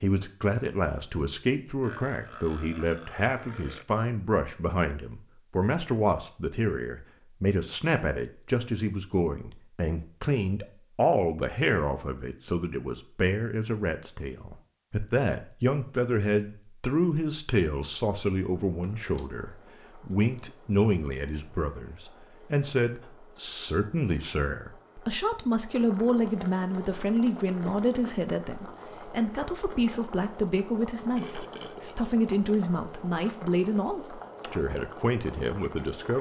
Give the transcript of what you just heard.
He was glad at last to escape through a crack, though he left half of his fine brush behind him, for Master Wasp, the terrier, made a snap at it just as he was going, and cleaned all the hair off of it so that it was bare as a rat's tail. At that young Featherhead threw his tail saucily over one shoulder, winked knowingly at his brothers, and said, "Certainly, sir." A short, muscular, bow-legged man with a friendly grin nodded his head at them, and cut off a piece of black tobacco with his knife, stuffing it into his mouth, knife, blade and all. Master had acquainted him with the discovery